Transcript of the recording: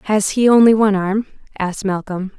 "Has he only one arm?" asked Malcolm.